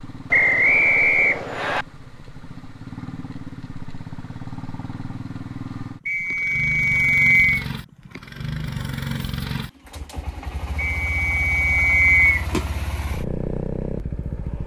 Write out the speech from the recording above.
(no speech)